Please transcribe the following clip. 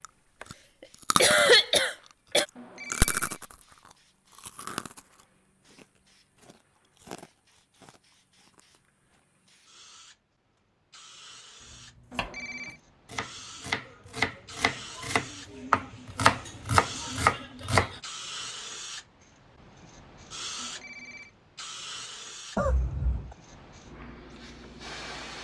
(no speech)